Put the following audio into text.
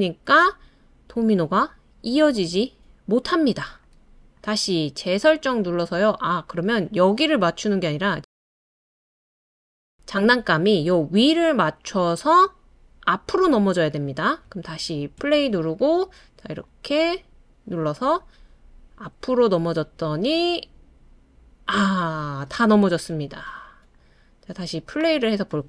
그러니까 도미노가 이어지지 못합니다. 다시 재설정 눌러서요. 그러면 여기를 맞추는 게 아니라 장난감이 요 위를 맞춰서 앞으로 넘어져야 됩니다. 그럼 다시 플레이 누르고 자 이렇게 눌러서 앞으로 넘어졌더니 다 넘어졌습니다. 자, 다시 플레이를 해서 볼까요?